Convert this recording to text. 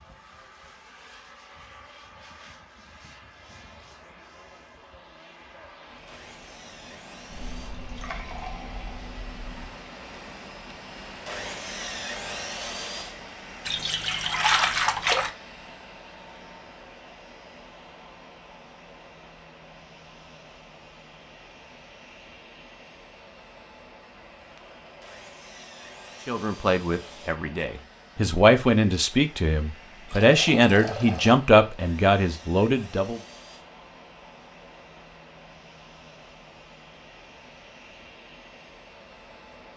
Children played with every day. His wife went in to speak to him, but as she entered, he jumped up and got his loaded double.